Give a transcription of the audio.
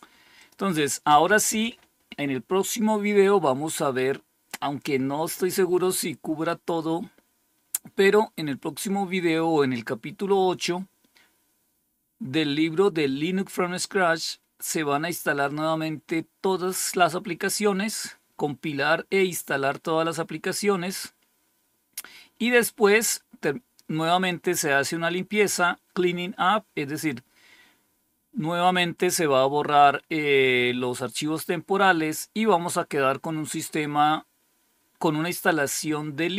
Entonces, ahora sí, en el próximo video vamos a ver, aunque no estoy seguro si cubra todo, pero en el próximo video o en el capítulo 8 del libro de Linux from Scratch se van a instalar nuevamente todas las aplicaciones, compilar e instalar todas las aplicaciones y después nuevamente se hace una limpieza, cleaning up, es decir, nuevamente se va a borrar los archivos temporales y vamos a quedar con un sistema, con una instalación de